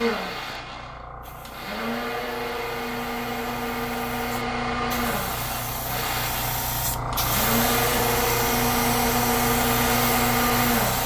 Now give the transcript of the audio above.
(no speech)